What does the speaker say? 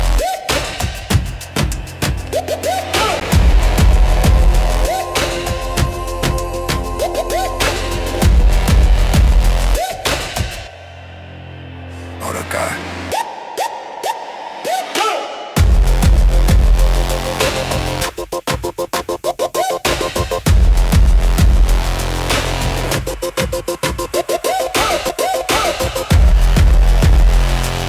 (no speech)